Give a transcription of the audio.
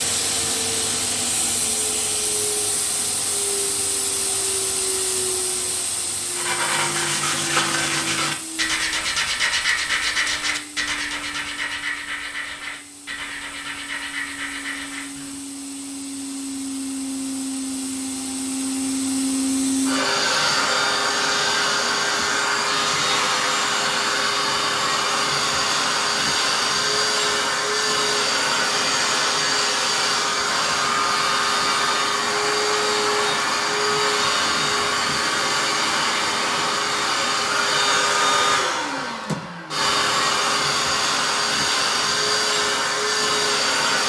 (no speech)